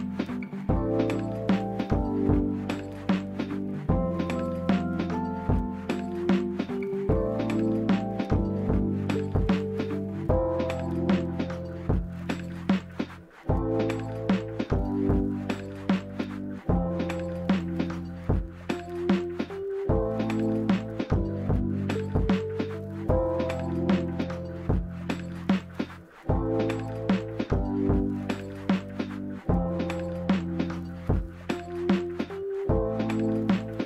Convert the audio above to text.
(no speech)